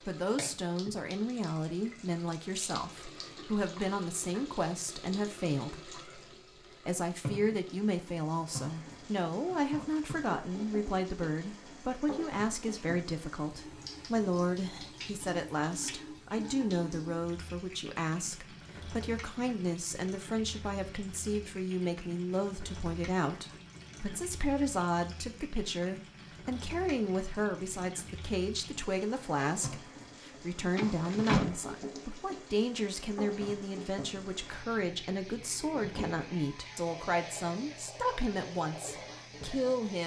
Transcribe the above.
For those stones are in reality men like yourself, who have been on the same quest and have failed, as I fear that you may fail also. No, I have not forgotten, replied the bird, but what you ask is very difficult. My lord, he said at last, I do know the road for which you ask, but your kindness and the friendship I have conceived for you make me loath to point it out. Princess Parizade took the pitcher, and carrying with her, besides the cage, the twig, and the flask, returned down the mountainside. But what dangers can there be in the adventure which courage and a good sword cannot meet? Soul, cried some. Stop him at once. Kill him.